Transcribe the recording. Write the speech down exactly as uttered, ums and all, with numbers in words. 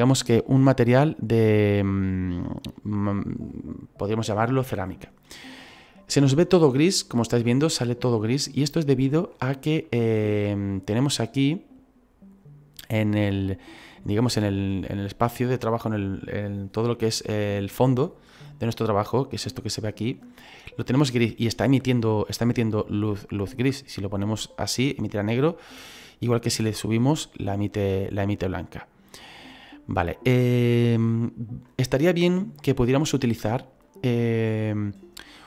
Digamos que un material de, mmm, podríamos llamarlo cerámica. Se nos ve todo gris, como estáis viendo, sale todo gris, y esto es debido a que eh, tenemos aquí en el, digamos, en el, en el espacio de trabajo, en, el, en todo lo que es el fondo de nuestro trabajo, que es esto que se ve aquí, lo tenemos gris y está emitiendo, está emitiendo luz, luz gris. Si lo ponemos así, emitirá negro, igual que si le subimos, la emite, la emite blanca. Vale, eh, estaría bien que pudiéramos utilizar... Eh,